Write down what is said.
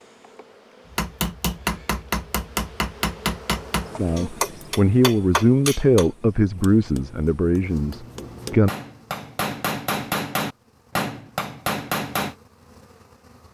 Now, when he will resume the tale of his bruises and abrasions.